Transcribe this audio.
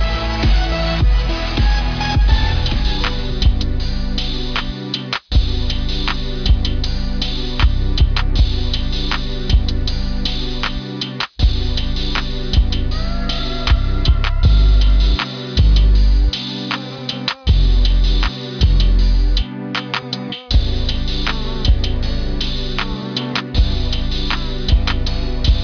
(no speech)